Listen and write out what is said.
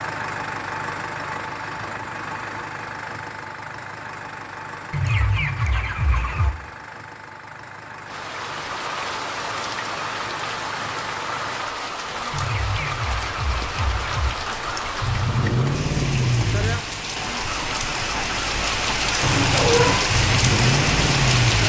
(no speech)